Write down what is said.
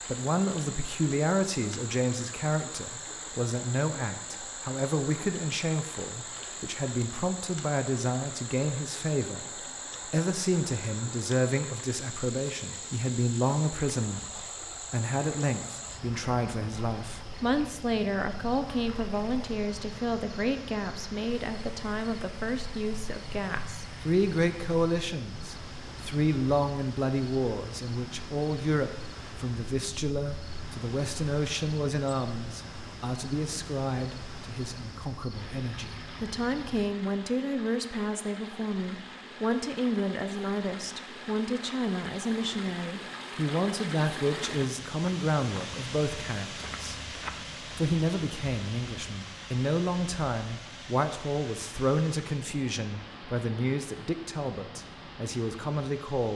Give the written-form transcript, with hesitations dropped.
But one of the peculiarities of James's character was that no act, however wicked and shameful, which had been prompted by a desire to gain his favour, ever seemed to him deserving of disapprobation. He had been long a prisoner, and had at length been tried for his life. Months later, a call came for volunteers to fill the great gaps made at the time of the first use of gas. 3 great coalitions, 3 long and bloody wars in which all Europe, from the Vistula to the Western Ocean, was in arms, are to be ascribed to his unconquerable energy. The time came when 2 diverse paths lay before me, one to England as an artist, one to China as a missionary. He wanted that which is common groundwork of both characters, for he never became an Englishman. In no long time, Whitehall was thrown into confusion by the news that Dick Talbot, as he was commonly called,